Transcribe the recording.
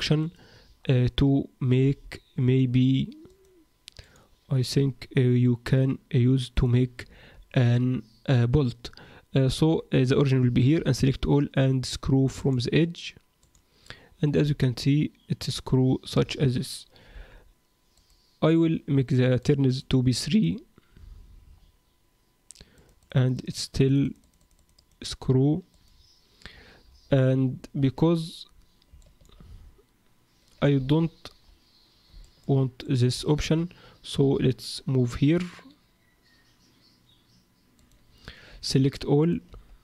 action to make maybe I think you can use to make an bolt. So the origin will be here, and select all and screw from the edge, and as you can see it's a screw such as this. I will make the turns to be 3, and it's still screw, and because I don't want this option, so let's move here, select all